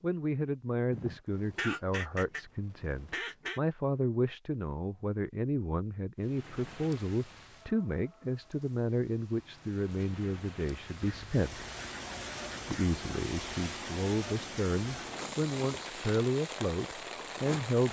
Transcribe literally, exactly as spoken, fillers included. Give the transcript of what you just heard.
When we had admired the schooner to our heart's content, my father wished to know whether any one had any proposal to make as to the manner in which the remainder of the day should be spent. Easily she drove astern when once fairly afloat, and held